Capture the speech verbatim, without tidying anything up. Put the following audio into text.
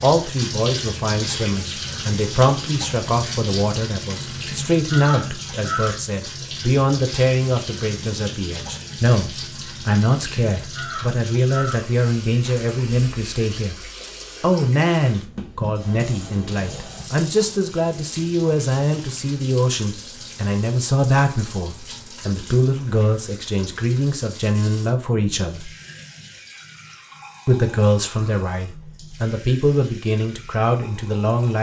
All three boys were fine swimmers, and they promptly struck off for the water that was straightened out, as Bert said, beyond the tearing of the breakers at the edge. "No, I'm not scared, but I realize that we are in danger every minute we stay here." "Oh, Nan!" called Nettie in delight. "I'm just as glad to see you as I am to see the ocean, and I never saw that before." And the two little girls exchanged greetings of genuine love for each other. With the girls from their ride, and the people were beginning to crowd into the long line